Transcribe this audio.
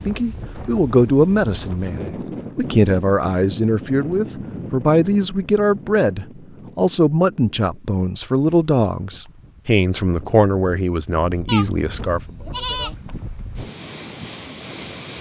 Pinky, we will go to a medicine man. We can't have our eyes interfered with, for by these we get our bread. Also mutton chop bones for little dogs." Haynes, from the corner where he was nodding easily, a scarf above.